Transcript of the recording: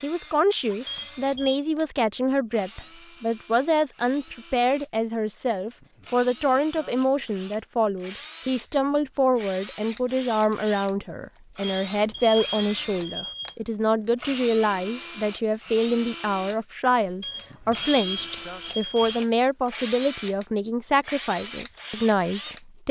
He was conscious that Maisie was catching her breath, but was as unprepared as herself for the torrent of emotion that followed. He stumbled forward and put his arm around her, and her head fell on his shoulder. It is not good to realize that you have failed in the hour of trial or flinched before the mere possibility of making sacrifices. Recognize